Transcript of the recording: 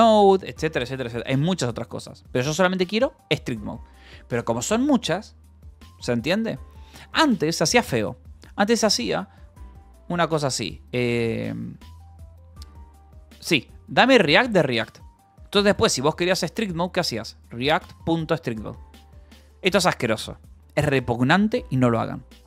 Mode, etcétera, etcétera, etcétera. Hay muchas otras cosas. Pero yo solamente quiero Strict Mode. Pero como son muchas, ¿se entiende? Antes se hacía feo. Antes se hacía una cosa así. Sí, dame React de React. Entonces después, si vos querías Strict Mode, ¿qué hacías? React.StrictMode. Esto es asqueroso. Es repugnante y no lo hagan.